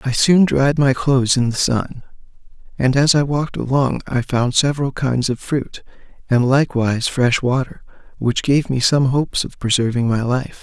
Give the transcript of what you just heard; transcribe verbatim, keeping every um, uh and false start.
I soon dried my clothes in the sun, and as I walked along I found several kinds of fruit, and likewise fresh water, which gave me some hopes of preserving my life.